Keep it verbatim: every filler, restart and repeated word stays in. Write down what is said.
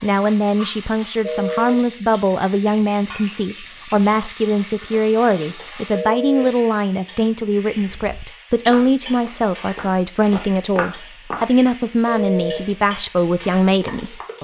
Now and then she punctured some harmless bubble of a young man's conceit or masculine superiority with a biting little line of daintily written script. But only to myself I cried for anything at all, having enough of man in me to be bashful with young maidens.